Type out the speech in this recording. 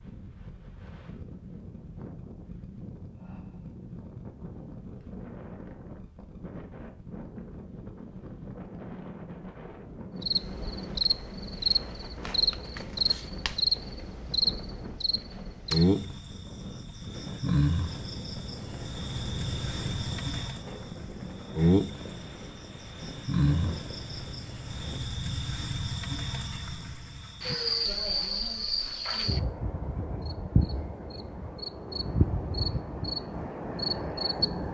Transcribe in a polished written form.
(no speech)